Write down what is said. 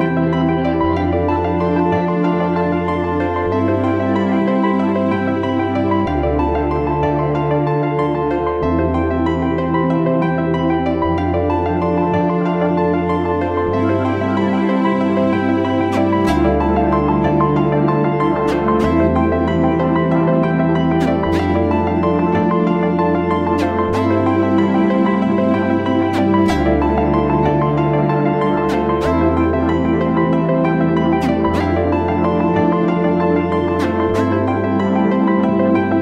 (no speech)